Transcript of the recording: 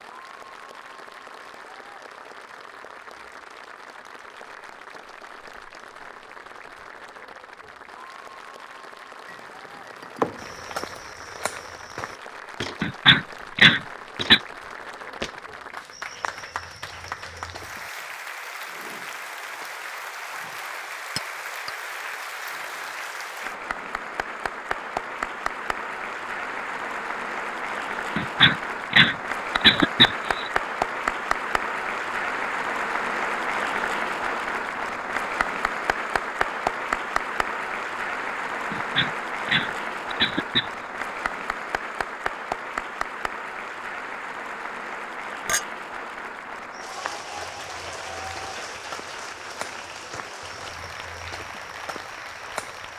(no speech)